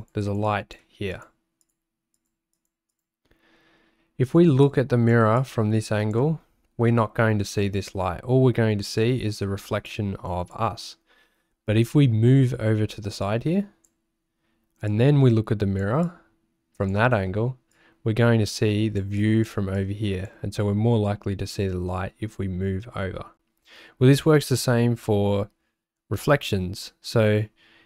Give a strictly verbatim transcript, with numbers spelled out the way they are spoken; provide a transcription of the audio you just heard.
there's a light here. If we look at the mirror from this angle, we're not going to see this light. All we're going to see is the reflection of us. But if we move over to the side here, and then we look at the mirror from that angle, we're going to see the view from over here. And so we're more likely to see the light if we move over. Well, this works the same for reflections. So